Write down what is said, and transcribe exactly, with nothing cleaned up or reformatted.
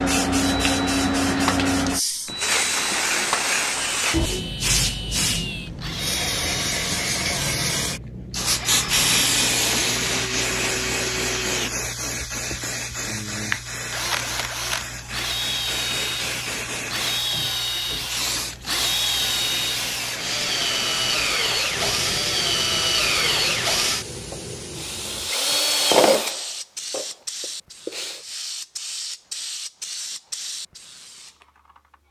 (no speech)